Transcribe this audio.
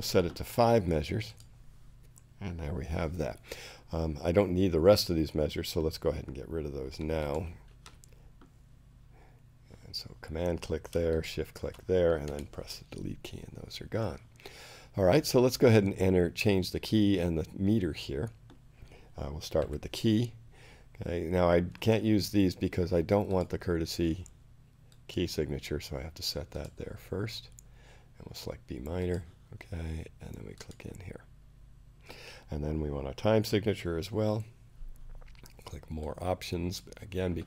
set it to 5 measures. And there we have that. I don't need the rest of these measures, so let's go ahead and get rid of those now. And so Command click there, Shift click there, and then press the delete key, and those are gone. All right, so let's go ahead and change the key and the meter here. We'll start with the key. Okay, now I can't use these because I don't want the courtesy key signature, so I have to set that there first. And we'll select B minor, okay, and then we click in here. And then we want our time signature as well. Click More Options, again,